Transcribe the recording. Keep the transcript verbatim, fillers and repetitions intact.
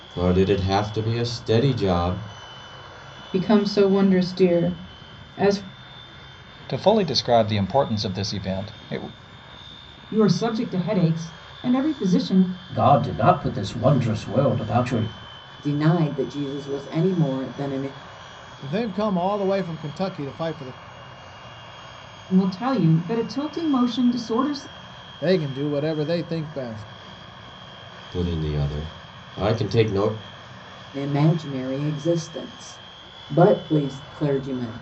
Or did it have to be a steady job? Become so wondrous dear. As to fully describe the importance of this event, it... You are subject to headaches, and every physician... God did not put this wondrous world about your... denied that Jesus was any more than an... They've come all the way from Kentucky to fight for the... And will tell you that a tilting motion disorders... They can do whatever they think best. Put in the other. I can take note. An imaginary existence. But, please, clergymen,